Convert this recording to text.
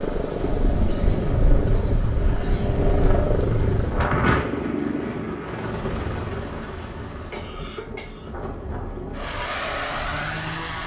(no speech)